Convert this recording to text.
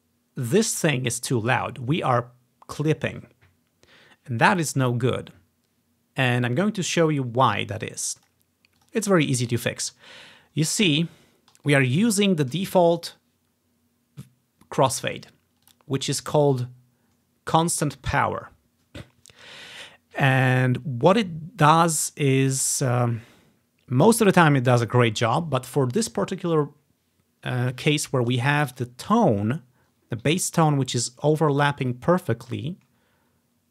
this thing is too loud. We are clipping. And that is no good. And I'm going to show you why that is. It's very easy to fix. You see, we are using the default crossfade, which is called constant power. And what it does is, most of the time it does a great job, but for this particular case where we have the tone, the bass tone, which is overlapping perfectly